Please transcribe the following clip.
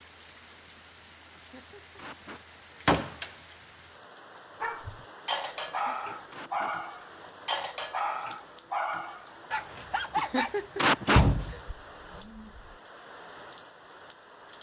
(no speech)